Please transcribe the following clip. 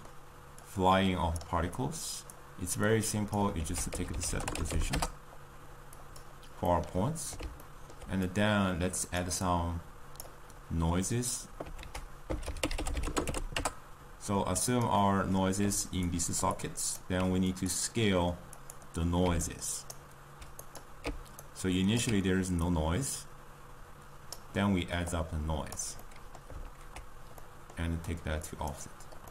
flying of particles. It's very simple. You just take the set position for our points, and then let's add some noises. So assume our noises in these sockets, then we need to scale the noises. So initially there is no noise, then we add up the noise and take that to offset.